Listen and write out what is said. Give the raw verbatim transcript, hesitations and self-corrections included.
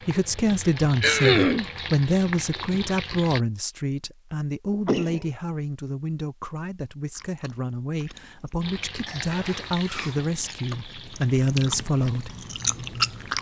He could scarcely dance so, when there was a great uproar in the street, and the old lady hurrying to the window cried that Whisker had run away, upon which Kit darted out to the rescue, and the others followed.